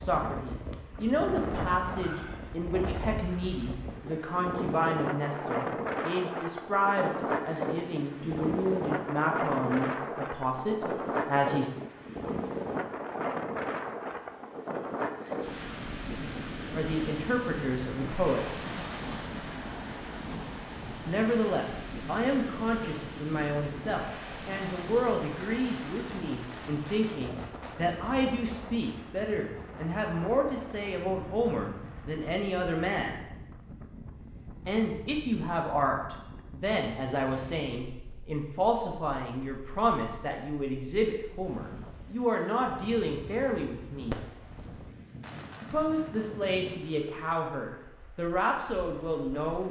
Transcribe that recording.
Socrates. You know the passage in which Hecamede, the concubine of Nestor, is described as giving to the wounded Macon a posset, as he are the interpreters of the poets. Nevertheless, I am conscious in my own self, and the world agrees with me in thinking that I do speak better and have more to say about Homer than any other man. And if you have art, then, as I was saying, in falsifying your promise that you would exhibit Homer, you are not dealing fairly with me. Suppose the slave to be a cowherd, the rhapsode will know